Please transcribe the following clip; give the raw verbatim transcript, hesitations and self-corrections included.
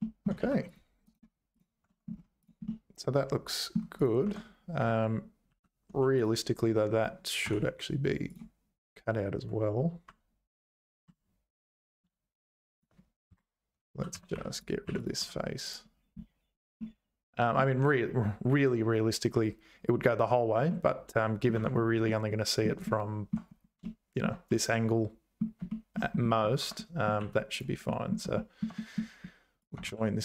Okay. So that looks good. Um, realistically, though, that should actually be cut out as well. Let's just get rid of this face. Um, I mean, re really, realistically, it would go the whole way, but um, given that we're really only going to see it from, you know, this angle at most, um, that should be fine. So we'll join this